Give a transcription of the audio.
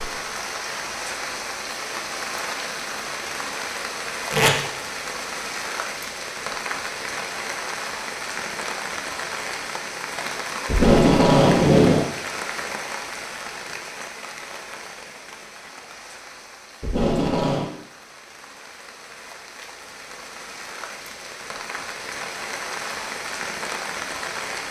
(no speech)